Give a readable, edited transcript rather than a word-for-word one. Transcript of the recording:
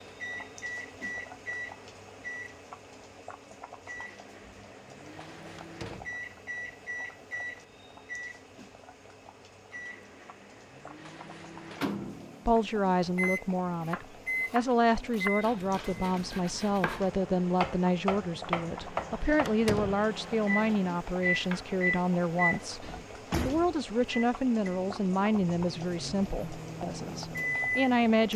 Bulge your eyes and look moronic. As a last resort, I'll drop the bombs myself rather than let the Nyjorders do it. Apparently, there were large-scale mining operations carried on there once. The world is rich enough in minerals, and mining them is very simple. And I imagine